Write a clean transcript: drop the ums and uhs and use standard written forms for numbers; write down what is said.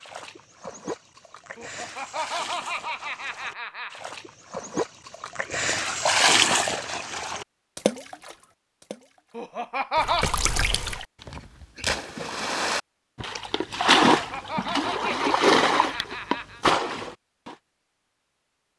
(no speech)